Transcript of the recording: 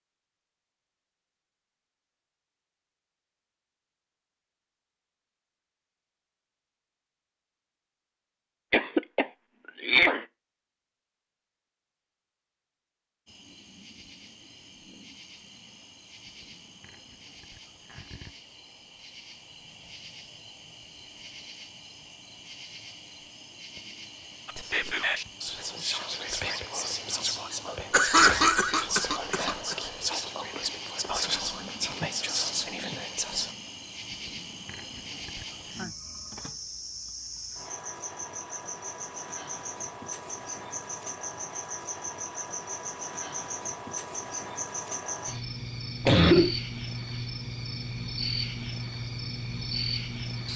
(no speech)